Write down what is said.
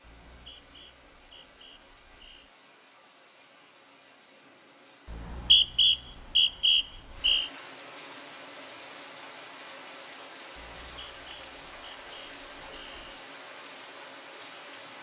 (no speech)